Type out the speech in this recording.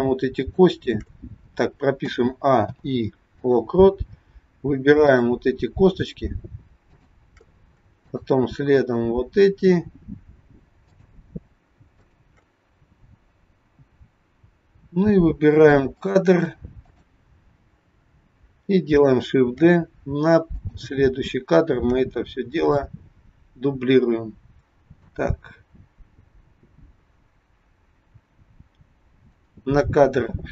вот эти кости. Так, прописываем А и локрот. Выбираем вот эти косточки. Потом следом вот эти. Ну и выбираем кадр. И делаем Shift-D. На следующий кадр мы это все дело дублируем. Так. На кадр